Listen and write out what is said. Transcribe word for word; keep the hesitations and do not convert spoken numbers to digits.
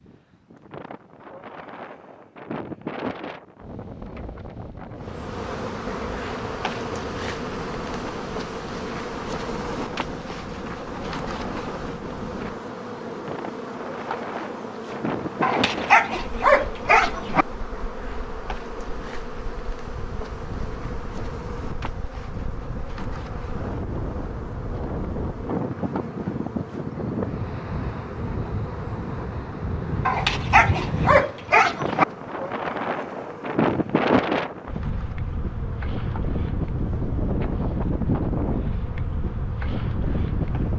(no speech)